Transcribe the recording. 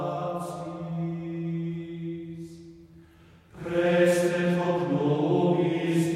(no speech)